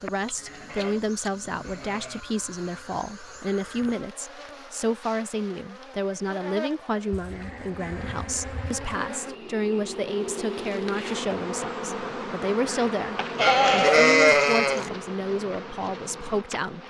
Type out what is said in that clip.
The rest, throwing themselves out, were dashed to pieces in their fall, and in a few minutes, so far as they knew, there was not a living quadrumana in Granite House. It was past, during which the apes took care not to show themselves, but they were still there. And 4 times the nose or a paw was poked out,